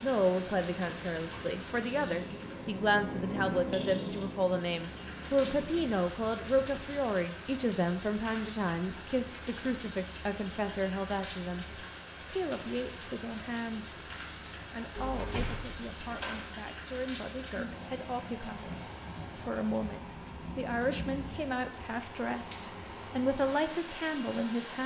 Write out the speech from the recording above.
No, replied the Count carelessly. For the other. He glanced at the tablets as if to recall the name. Quod Peppino, quod Rocafiore. Each of them, from time to time, kissed the crucifix a confessor held out to them. Here of Yates was our hand, and all visited the apartment Baxter and Buddy had occupied. For a moment, the Irishman came out half-dressed, and with a lighted candle in his hand.